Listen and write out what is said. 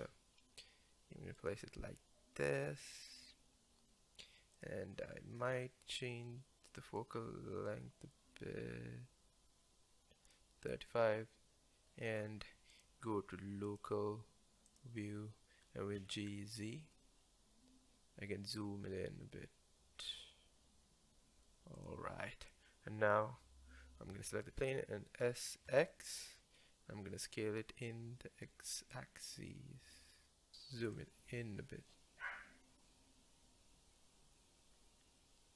Let me place it like this, and I might change the focal length a bit, 35, and go to local view, and with GZ I can zoom it in a bit. Alright, and now I'm going to select the plane and SX. I'm going to scale it in the X-axis, zoom it in a bit.